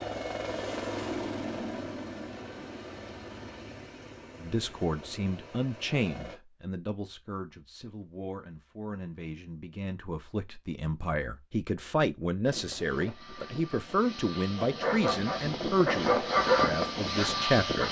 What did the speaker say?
Discord seemed unchained, and the double scourge of civil war and foreign invasion began to afflict the empire. He could fight when necessary, but he preferred to win by treason and perjury, the paragraph of this chapter.